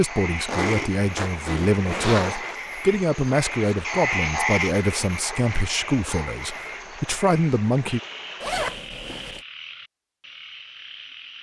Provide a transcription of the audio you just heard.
boarding school at the age of 11 or 12, getting up a masquerade of goblins by the aid of some scampish schoolfellows, which frightened the monkey